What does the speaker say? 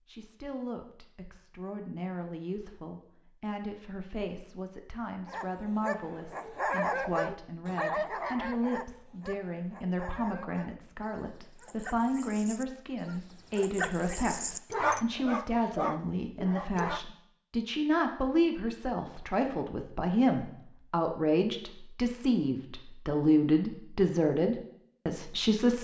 She still looked extraordinarily youthful, and if her face was at times rather marvellous in its white and red, and her lips daring in their pomegranate scarlet, the fine grain of her skin aided her effect, and she was dazzlingly in the fashion. Did she not believe herself trifled with by him, outraged, deceived, deluded, deserted?